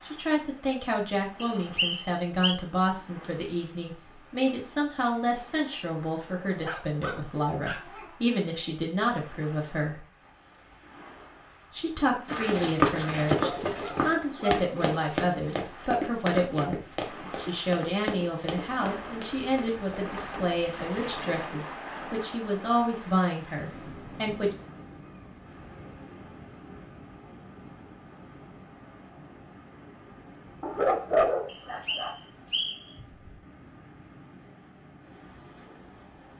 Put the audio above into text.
She tried to think how Jack Wilmington's having gone to Boston for the evening made it somehow less censurable for her to spend it with Lyra, even if she did not approve of her. She talked freely of her marriage, not as if it were like others, but for what it was. She showed Annie over the house, and she ended with a display of the rich dresses which he was always buying her, and which